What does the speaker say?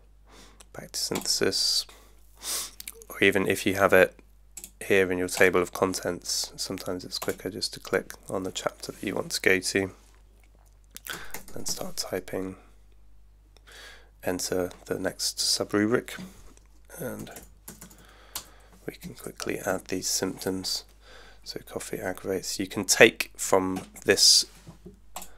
back to synthesis, or even if you have it here in your table of contents, sometimes it's quicker just to click on the chapter that you want to go to and start typing, enter the next subrubric, and we can quickly add these symptoms. So coffee aggravates. You can take from this